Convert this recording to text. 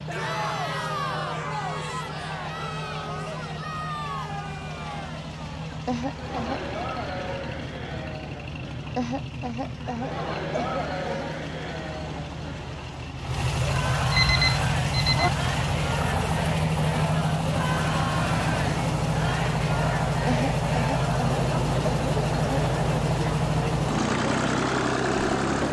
(no speech)